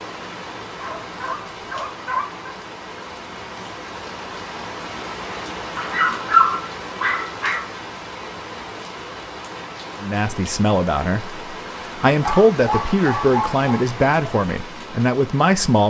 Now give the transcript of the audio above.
Nasty smell about her. I am told that the Petersburg climate is bad for me, and that with my small